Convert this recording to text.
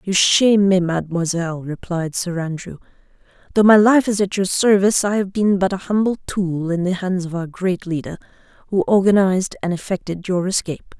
"You shame me, mademoiselle," replied Sir Andrew. "Though my life is at your service, I have been but a humble tool in the hands of our great leader, who organized and effected your escape."